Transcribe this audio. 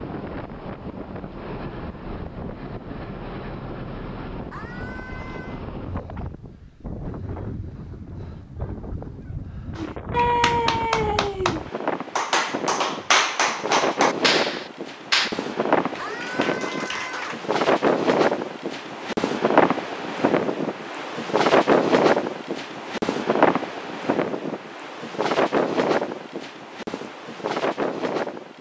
(no speech)